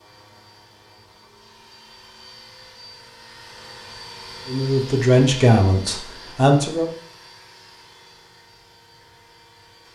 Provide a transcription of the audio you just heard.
Remove the drenched garment and to rub